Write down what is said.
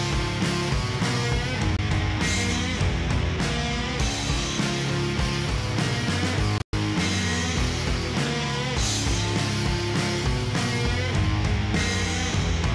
(no speech)